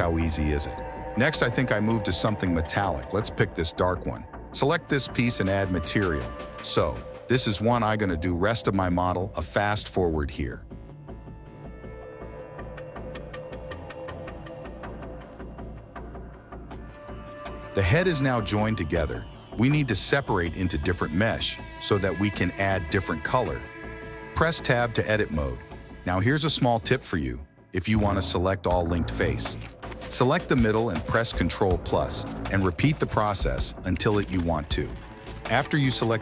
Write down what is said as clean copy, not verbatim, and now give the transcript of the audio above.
How easy is it? Next, I think I move to something metallic. Let's pick this dark one. Select this piece and add material. So, this is one I'm gonna do rest of my model, a fast forward here. The head is now joined together. We need to separate into different mesh so that we can add different color. Press Tab to edit mode. Now here's a small tip for you if you want to select all linked face. Select the middle and press Ctrl+ and repeat the process until you want to. After you select